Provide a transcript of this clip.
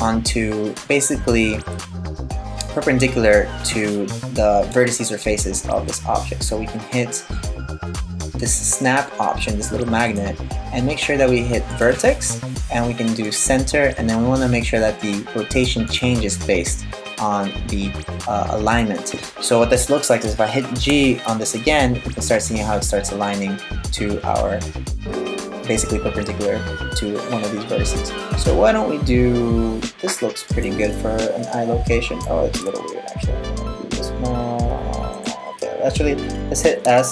onto basically perpendicular to the vertices or faces of this object. So we can hit this snap option, this little magnet, and make sure that we hit vertex, and we can do center, and then we want to make sure that the rotation changes based on the alignment. So what this looks like is if I hit G on this again, we can start seeing how it starts aligning to our basically perpendicular to one of these vertices. So why don't we do, this looks pretty good for an eye location. Oh, it's a little weird actually. I'm gonna do this more. Okay, actually, let's hit S